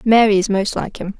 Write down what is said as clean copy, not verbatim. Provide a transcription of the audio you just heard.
Mary is most like him.